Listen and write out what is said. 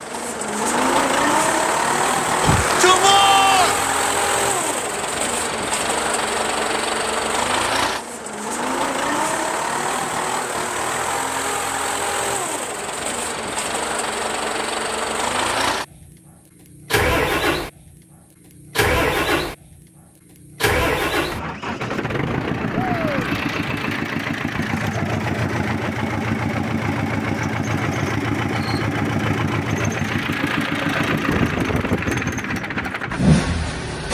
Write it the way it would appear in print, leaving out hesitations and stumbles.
(no speech)